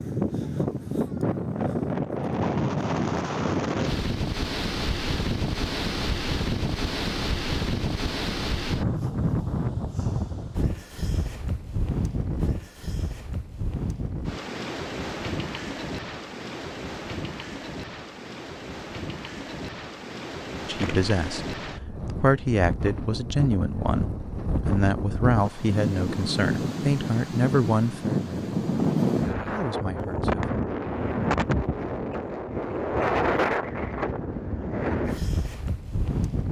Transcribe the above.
Possessed. The part he acted was a genuine one, and that with Ralph he had no concern. Faint heart never won fair. How was my heart so?